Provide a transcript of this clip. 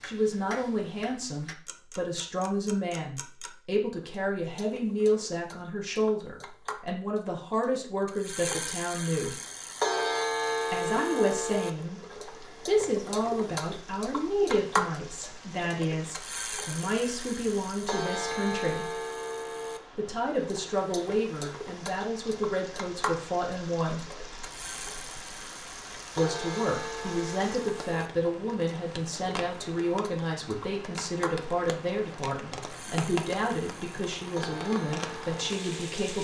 She was not only handsome, but as strong as a man, able to carry a heavy meal sack on her shoulder, and one of the hardest workers that the town knew. As I was saying, this is all about our native mice, that is, the mice who belong to this country. The tide of the struggle wavered, and battles with the redcoats were fought and won. Was to work, who resented the fact that a woman had been sent out to reorganize what they considered a part of their department, and who doubted, because she was a woman, that she would be capable